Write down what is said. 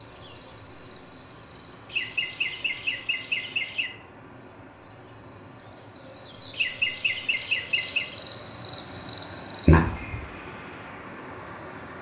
Nah,